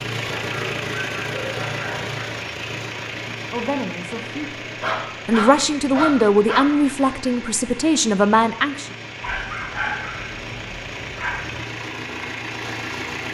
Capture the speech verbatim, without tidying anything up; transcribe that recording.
And rushing to the window with the unreflecting precipitation of a man anxious.